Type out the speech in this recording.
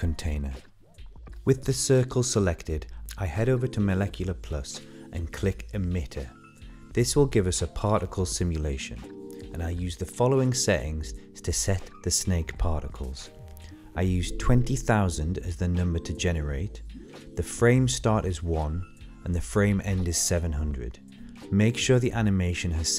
container. With the circle selected, I head over to Molecular Plus and click Emitter. This will give us a particle simulation, and I use the following settings to set the snake particles. I use 20,000 as the number to generate, the frame start is 1 and the frame end is 700. Make sure the animation has